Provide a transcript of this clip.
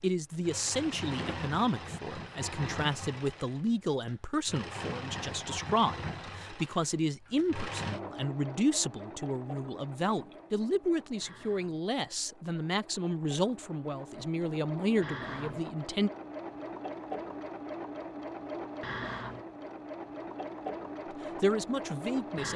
It is the essentially economic form as contrasted with the legal and personal forms just described, because it is impersonal and reducible to a rule of value. Deliberately securing less than the maximum result from wealth is merely a minor degree of the intent. There is much vagueness